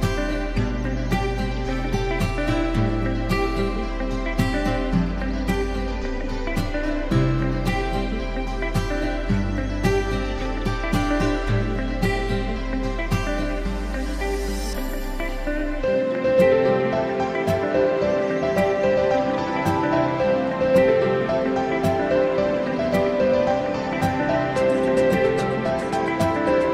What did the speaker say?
(no speech)